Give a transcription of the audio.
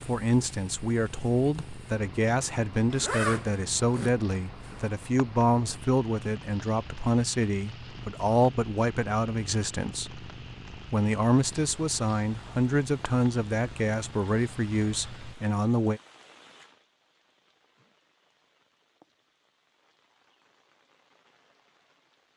For instance, we are told that a gas had been discovered that is so deadly that a few bombs filled with it and dropped upon a city would all but wipe it out of existence. When the armistice was signed, hundreds of tons of that gas were ready for use and on the way.